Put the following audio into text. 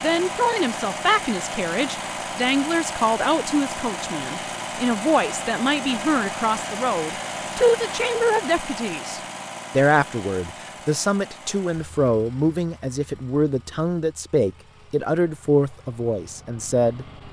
Then, throwing himself back in his carriage, Danglars called out to his coachman, in a voice that might be heard across the road, "To the Chamber of Deputies!" Thereafterward, the summit to and fro, moving as if it were the tongue that spake, it uttered forth a voice, and said,